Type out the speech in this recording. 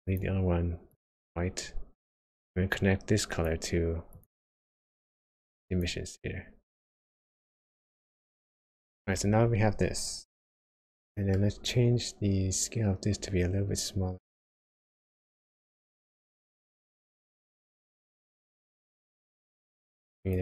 Make the other one white. We're going to connect this color to emissions here. Alright, so now we have this. And then let's change the scale of this to be a little bit smaller.